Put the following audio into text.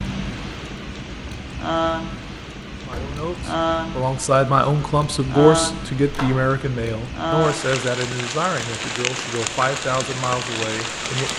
Alongside my own clumps of gorse to get the American mail. Nora says that it is desiring that the girl should go 5,000 miles away and yet